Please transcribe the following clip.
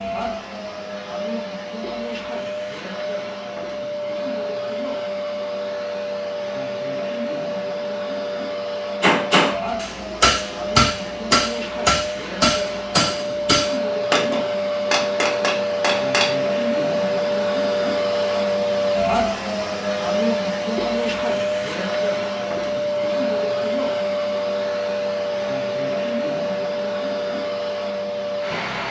(no speech)